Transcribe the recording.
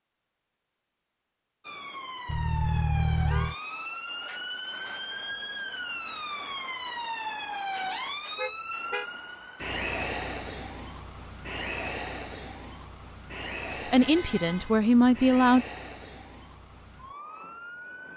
An impudent where he might be allowed